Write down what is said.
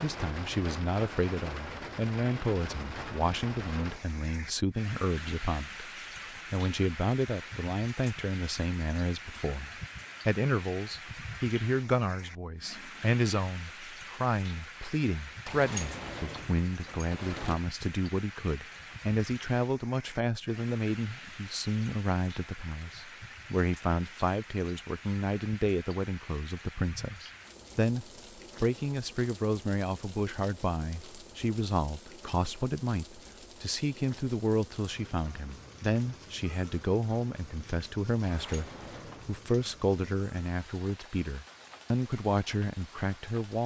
This time she was not afraid at all, and ran towards him, washing the wound and laying soothing herbs upon it. And when she had bound it up, the lion thanked her in the same manner as before. At intervals he could hear Gunnar's voice, and his own, crying, pleading, threatening. The wind gladly promised to do what he could, and as he travelled much faster than the maiden, he soon arrived at the palace, where he found 5 tailors working night and day at the wedding clothes of the princess. Then, breaking a sprig of rosemary off a bush hard by, she resolved, cost what it might, to seek him through the world till she found him. Then she had to go home and confess to her master, who first scolded her and afterwards beat her. None could watch her and cracked her walls.